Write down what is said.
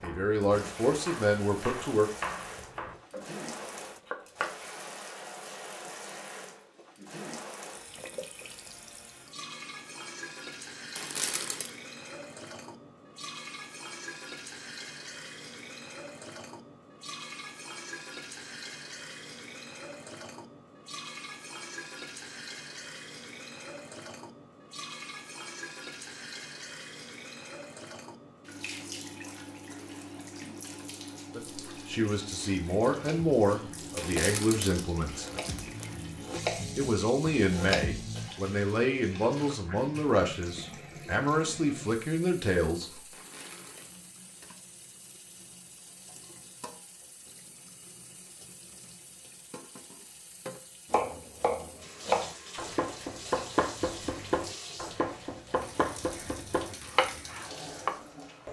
A very large force of men were put to work. She was to see more and more of the angler's implements. It was only in May, when they lay in bundles among the rushes, amorously flickering their tails,